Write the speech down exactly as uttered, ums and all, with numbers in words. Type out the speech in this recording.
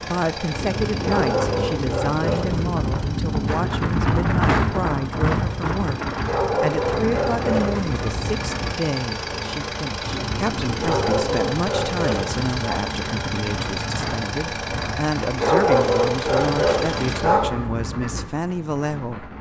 Five consecutive nights she designed and modeled until the watchman's midnight cry drove her from work, and at three o'clock in the morning of the sixth day she finished. Captain Frisbee spent much time in Sonoma after Company H was disbanded, and observing ones remarked that the attraction was Miss Fanny Vallejo,